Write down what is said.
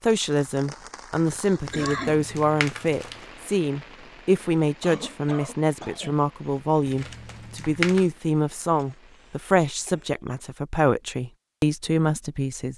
Socialism, and the sympathy with those who are unfit, seem, if we may judge from Miss Nesbit's remarkable volume, to be the new theme of song, the fresh subject matter for poetry. These two masterpieces